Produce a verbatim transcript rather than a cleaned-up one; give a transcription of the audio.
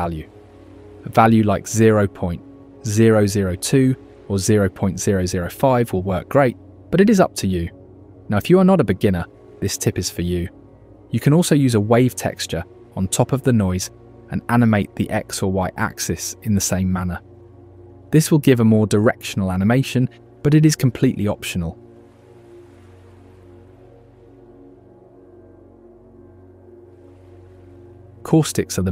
value. A value like zero point zero zero two or zero point zero zero five will work great, but it is up to you. Now, if you are not a beginner, this tip is for you. You can also use a wave texture on top of the noise and animate the X or Y axis in the same manner. This will give a more directional animation, but it is completely optional. Caustics are the